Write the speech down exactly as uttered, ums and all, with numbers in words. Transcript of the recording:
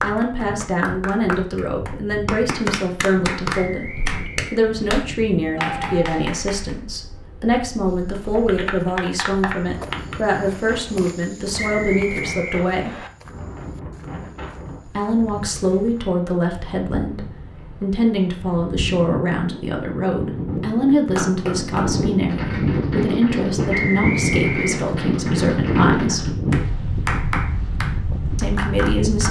Alan passed down one end of the rope and then braced himself firmly to hold it, for there was no tree near enough to be of any assistance. The next moment the full weight of her body swung from it, for at her first movement the soil beneath her slipped away. Alan walked slowly toward the left headland, intending to follow the shore around to the other road. Alan had listened to this gossipy narrative with an interest that did not escape Isabel King's observant eyes. Same committee as Miss